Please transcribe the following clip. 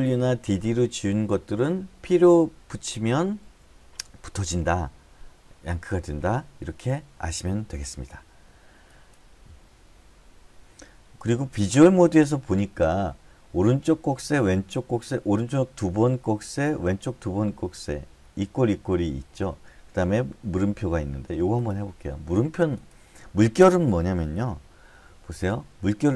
W나 DD로 지운 것들은 P로 붙이면 붙어진다, 양크가 된다, 이렇게 아시면 되겠습니다. 그리고 비주얼 모드에서 보니까 오른쪽 곡세, 왼쪽 곡세, 오른쪽 2번 곡세, 왼쪽 2번 곡세 이꼴이 있죠. 그 다음에 물음표가 있는데 요거 한번 해볼게요. 물결은 뭐냐면요, 보세요. 물결을